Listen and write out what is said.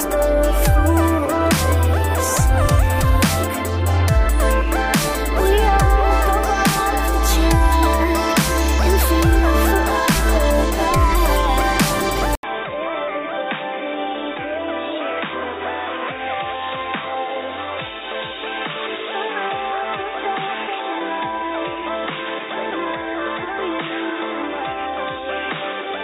(no speech)